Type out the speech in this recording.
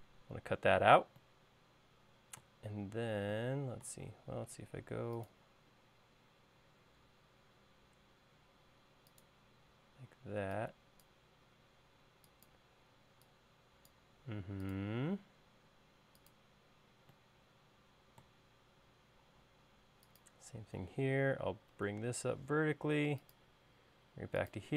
I'm going to cut that out. And then, let's see. Well, let's see if I go like that. Same thing here. I'll bring this up vertically, right back to here.